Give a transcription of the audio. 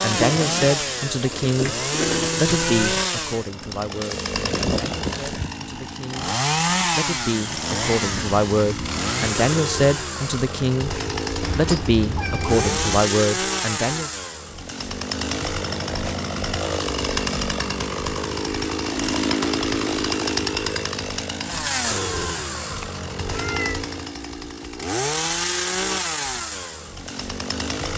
And Daniel said unto the king, Let it be according to thy word. And Daniel said unto the king, Let it be according to thy word. And Daniel said unto the king, Let it be according to thy word. And Daniel